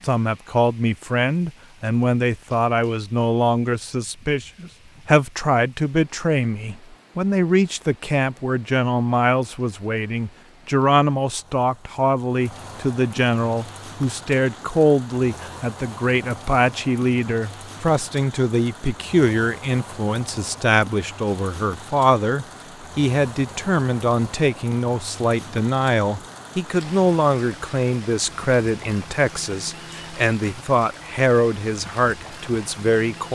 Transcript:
Some have called me friend, and when they thought I was no longer suspicious, have tried to betray me. When they reached the camp where General Miles was waiting, Geronimo stalked haughtily to the general, who stared coldly at the great Apache leader. Trusting to the peculiar influence established over her father, he had determined on taking no slight denial. He could no longer claim this credit in Texas, and the thought harrowed his heart to its very core.